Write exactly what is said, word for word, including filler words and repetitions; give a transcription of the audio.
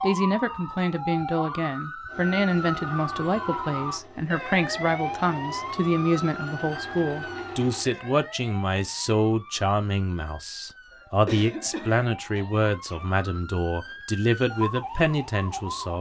Daisy never complained of being dull again, for Nan invented the most delightful plays, and her pranks rivaled Tommy's, to the amusement of the whole school. Do sit watching my so charming mouse, are the explanatory words of Madame Dor, delivered with a penitential sob.